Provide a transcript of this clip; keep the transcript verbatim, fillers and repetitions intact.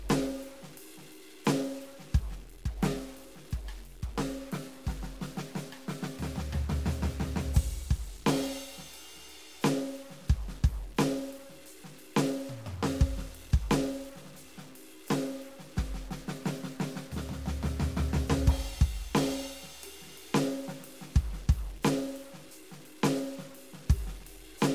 (no speech)